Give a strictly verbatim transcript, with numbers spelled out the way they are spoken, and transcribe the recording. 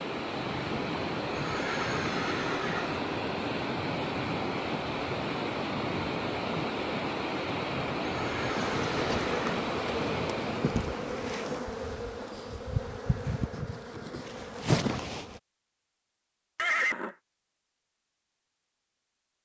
(no speech)